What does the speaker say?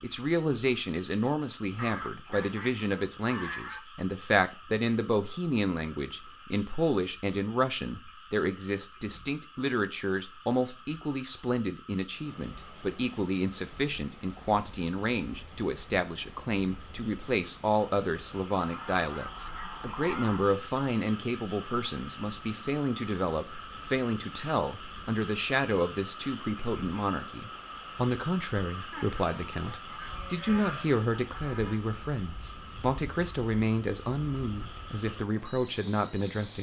its realization is enormously hampered by the division of its languages and the fact that in the Bohemian language, in Polish and in Russian, there exist distinct literatures almost equally splendid in achievement, but equally insufficient in quantity and range to establish a claim to replace all other Slavonic dialects. A great number of fine and capable persons must be failing to develop, failing to tell, under the shadow of this too prepotent monarchy. On the contrary, replied the Count, did you not hear her declare that we were friends? Monte Cristo remained as unmoved as if the reproach had not been addressed to him.